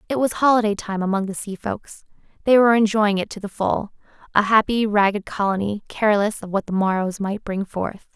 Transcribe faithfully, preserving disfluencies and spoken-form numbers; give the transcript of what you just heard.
It was holiday time among the sea folks. They were enjoying it to the full, a happy, ragged colony, careless of what the morrows might bring forth.